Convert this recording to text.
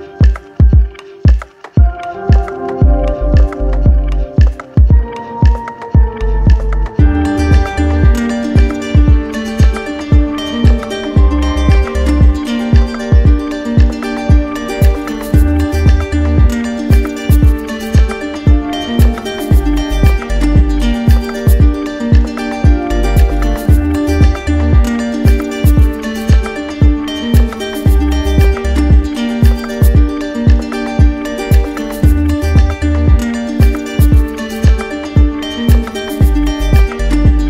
(no speech)